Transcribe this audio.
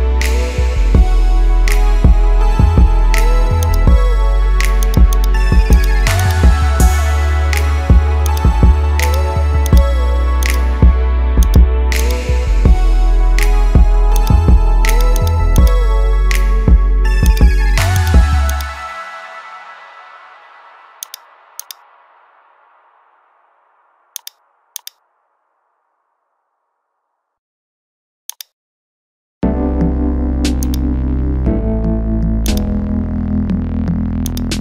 (no speech)